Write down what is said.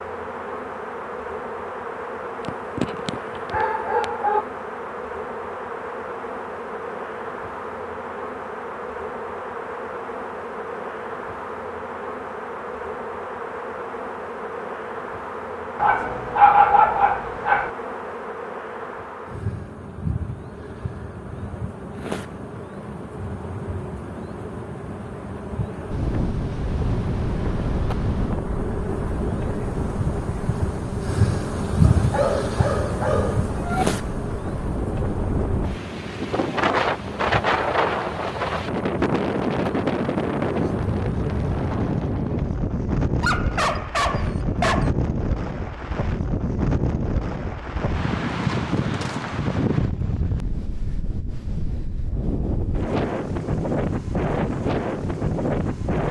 (no speech)